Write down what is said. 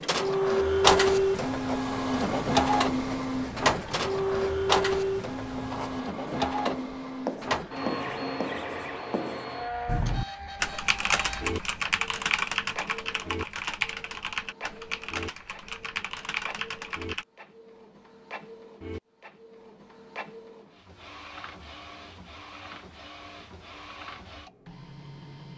(no speech)